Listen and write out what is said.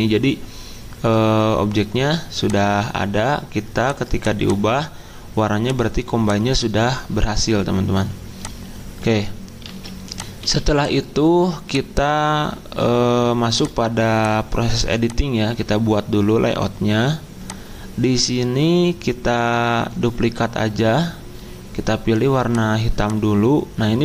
Jadi objeknya sudah ada, kita ketika diubah warnanya berarti combine-nya sudah berhasil, teman-teman. Oke. Setelah itu kita masuk pada proses editing ya. Kita buat dulu layoutnya. Di sini kita duplikat aja. Kita pilih warna hitam dulu. Nah, ini